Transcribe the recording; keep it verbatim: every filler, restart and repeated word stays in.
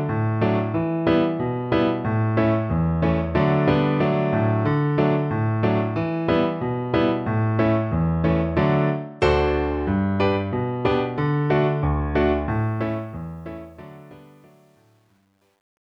(no speech)